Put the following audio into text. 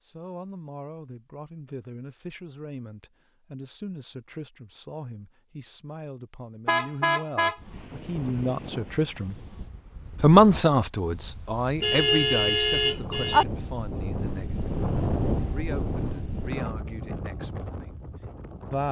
So on the morrow they brought him thither in a fisher's raiment, and as soon as Sir Tristram saw him he smiled upon him and knew him well, but he knew not Sir Tristram. For months afterwards I every day settled the question finally in the negative, re-opened and re-argued it next morning.